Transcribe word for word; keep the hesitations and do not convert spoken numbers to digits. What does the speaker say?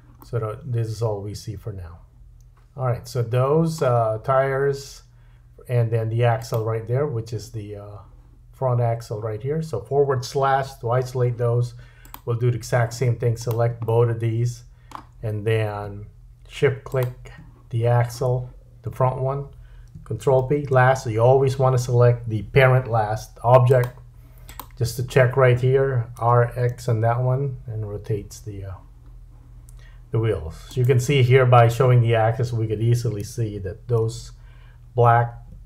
So this is all we see for now. All right, so those uh, tires, and then the axle right there, which is the uh, front axle right here. So forward slash to isolate those. We'll do the exact same thing. Select both of these, and then shift click the axle, the front one. Control P, last. So you always want to select the parent last object. Just to check right here, R X on that one, and rotates the uh, the wheels. So you can see here by showing the axis, we could easily see that those black